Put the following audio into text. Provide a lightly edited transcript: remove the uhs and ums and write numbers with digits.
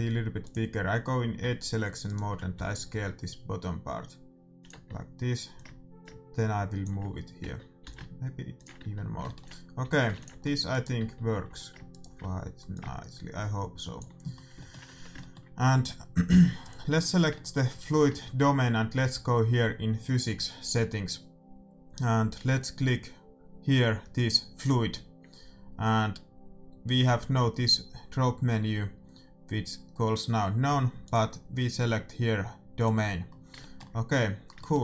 a little bit bigger. I go in edge selection mode and I scale this bottom part like this. Then I will move it here. Maybe even more. Okay, this I think works quite nicely. I hope so. And let's select the fluid domain and let's go here in physics settings. And let's click here this fluid. And we have now this drop menu which calls now none, but we select here domain. Okay, cool.